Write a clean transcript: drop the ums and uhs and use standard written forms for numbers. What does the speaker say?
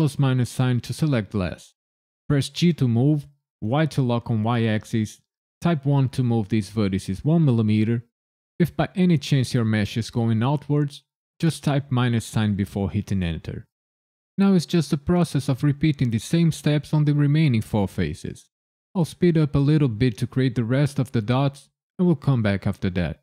+- sign to select less. Press G to move, Y to lock on Y-axis, type 1 to move these vertices 1 mm. If by any chance your mesh is going outwards, just type -sign before hitting enter. Now it's just a process of repeating the same steps on the remaining 4 faces. I'll speed up a little bit to create the rest of the dots and we'll come back after that.